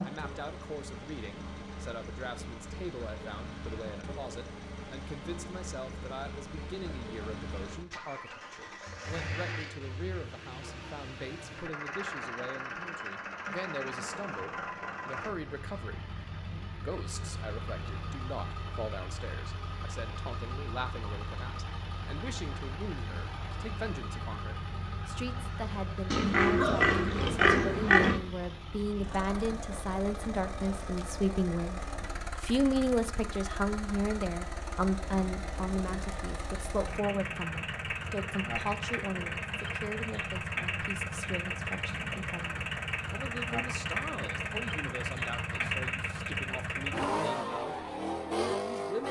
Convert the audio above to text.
I mapped out a course of reading, set up a draftsman's table I found, put away in a closet, and convinced myself that I was beginning a year of devotion to architecture. I went directly to the rear of the house and found Bates putting the dishes away in the pantry. Again there was a stumble, and a hurried recovery. Ghosts, I reflected, do not fall downstairs, I said tauntingly, laughing a little perhaps, and wishing to wound her, to take vengeance upon her. Streets that had been since early morning were being abandoned to silence and darkness and the sweeping wind. A few meaningless pictures hung here and there on the mantelpiece would slope forward from them, stood some paltry ornament secured in their place by a piece of string stretched in front of them. Probably from the stars. The whole universe undoubtedly saw you skipping off to meet the women